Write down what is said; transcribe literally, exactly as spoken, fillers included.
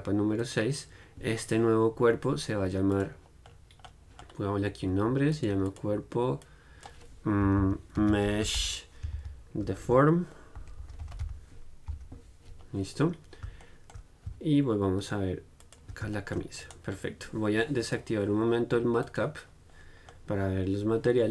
capa número seis. Este nuevo cuerpo se va a llamar, pongámosle aquí un nombre, se llama cuerpo um, Mesh Deform. Listo. Y volvamos a ver acá la camisa. Perfecto. Voy a desactivar un momento el matcap para ver los materiales.